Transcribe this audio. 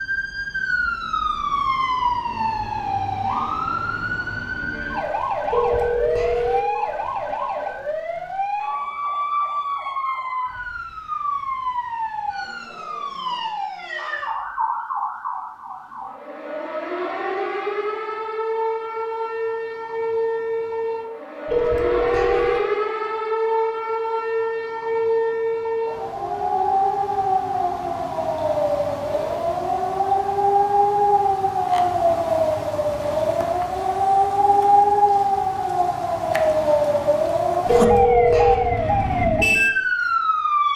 (no speech)